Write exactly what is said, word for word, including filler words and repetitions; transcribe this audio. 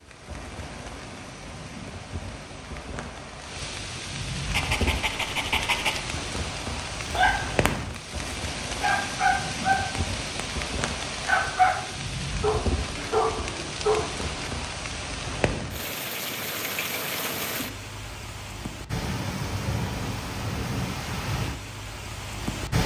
(no speech)